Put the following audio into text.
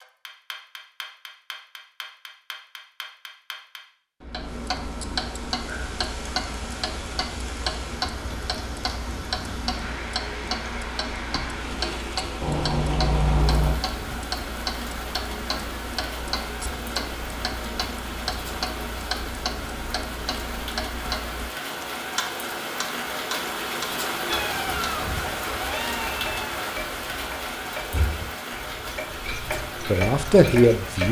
But after here